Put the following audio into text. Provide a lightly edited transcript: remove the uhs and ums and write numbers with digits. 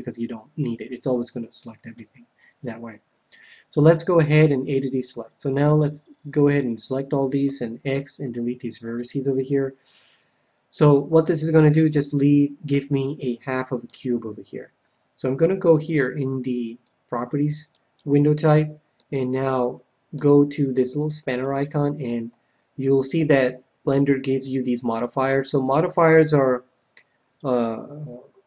because you don't need it. It's always going to select everything that way. So let's go ahead and A to D select. So now let's go ahead and select all these and X and delete these vertices over here. So what this is going to do, just give me a half of a cube over here. So I'm going to go here in the properties window type and now go to this little spanner icon, and you'll see that Blender gives you these modifiers. So modifiers are